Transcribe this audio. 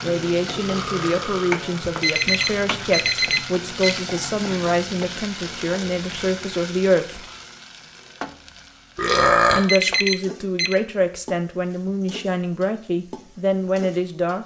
Radiation into the upper regions of the atmosphere is kept, which causes a sudden rise in the temperature near the surface of the Earth, and thus cools it to a greater extent when the moon is shining brightly than when it is dark